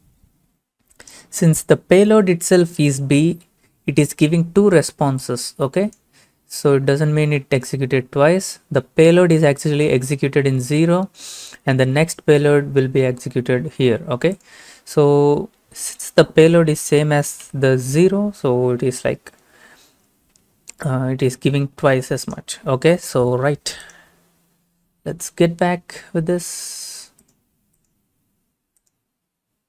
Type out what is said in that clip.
Since the payload itself is B, it is giving 2 responses, okay? So it doesn't mean it executed twice. The payload is actually executed in 0 and the next payload will be executed here, okay? So since the payload is same as the 0, so it is like it is giving twice as much, okay? So right, let's get back with this.